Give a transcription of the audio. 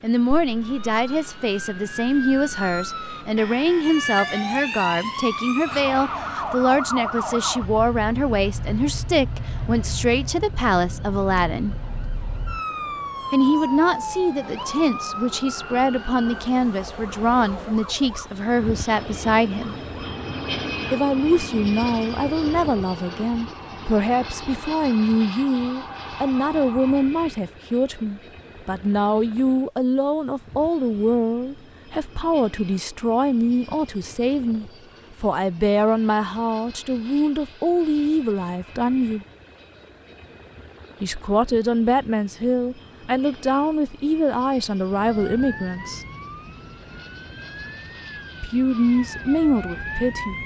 In the morning he dyed his face of the same hue as hers, and arraying himself in her garb, taking her veil, the large necklaces she wore round her waist, and her stick, went straight to the palace of Aladdin. And he would not see that the tints which he spread upon the canvas were drawn from the cheeks of her who sat beside him. "If I lose you now, I will never love again. Perhaps before I knew you, another woman might have cured me. But now you, alone of all the world, have power to destroy me or to save me, for I bear on my heart the wound of all the evil I have done you." He squatted on Batman's Hill and looked down with evil eyes on the rival immigrants. Prudence mingled with pity.